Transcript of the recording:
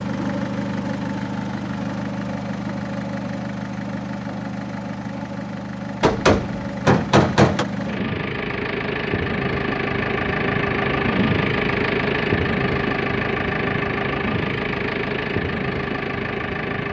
(no speech)